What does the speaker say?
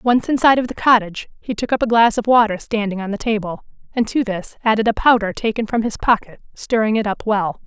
Once inside of the cottage, he took up a glass of water standing on the table, and to this added a powder taken from his pocket, stirring it up well.